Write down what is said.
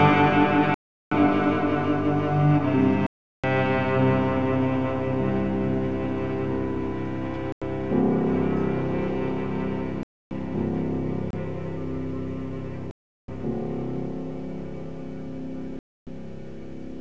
(no speech)